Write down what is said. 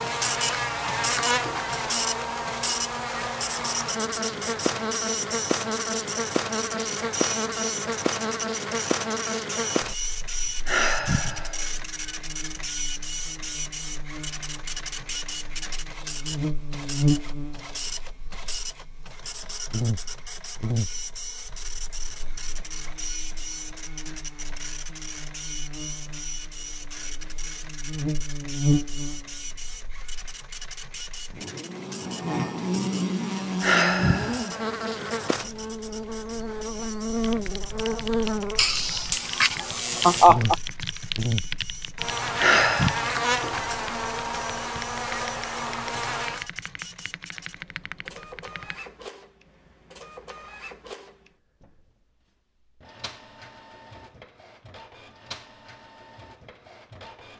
(no speech)